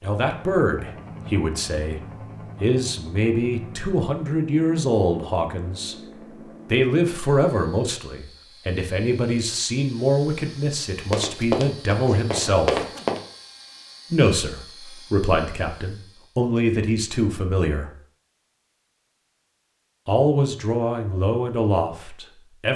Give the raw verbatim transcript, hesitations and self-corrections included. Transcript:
Now that bird, he would say, is maybe two hundred years old, Hawkins. They live forever, mostly, and if anybody's seen more wickedness, it must be the devil himself. No, sir, replied the captain, only that he's too familiar. All was drawing low and aloft.